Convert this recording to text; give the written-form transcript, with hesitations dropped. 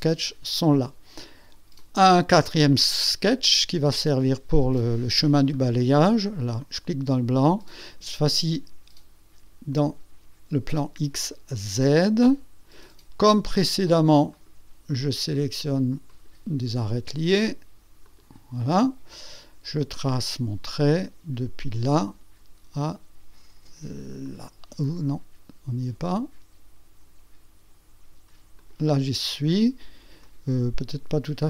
sketchs sont là. Un quatrième sketch qui va servir pour le chemin du balayage. Là, je clique dans le blanc. Cette fois-ci, dans le plan XZ. Comme précédemment, je sélectionne des arêtes liées. Voilà. Je trace mon trait depuis là à là. Non, on n'y est pas. Là, j'y suis. Peut-être pas tout à